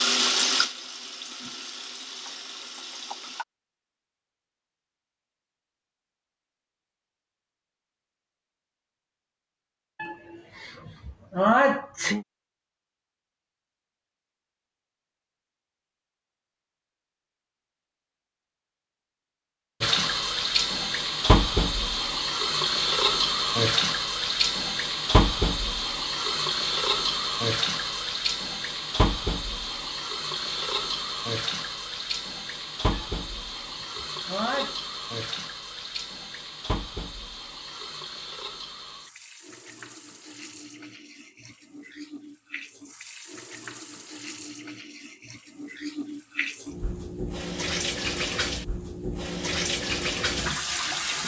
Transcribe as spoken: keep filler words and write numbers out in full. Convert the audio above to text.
I think I